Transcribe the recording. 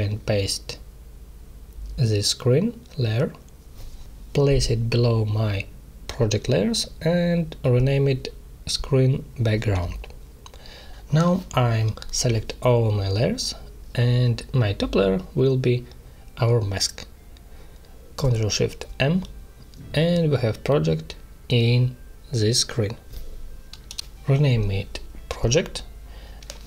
and paste this screen layer, place it below my project layers and rename it screen background. Now I'm select all my layers and my top layer will be our mask. Ctrl+Shift+M and we have project in this screen. Rename it project